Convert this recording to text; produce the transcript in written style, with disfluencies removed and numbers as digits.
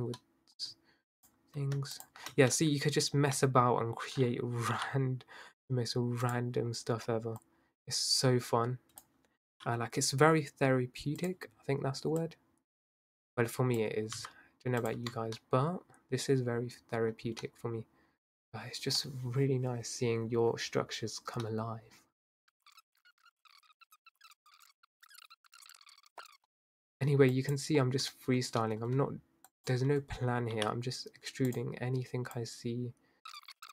with things. Yeah, see, you could just mess about and create the most random stuff ever. It's so fun. Like, it's very therapeutic. I think that's the word. Well, for me it is. I don't know about you guys, but this is very therapeutic for me. It's just really nice seeing your structures come alive. Anyway, you can see I'm just freestyling. There's no plan here. I'm just extruding anything I see.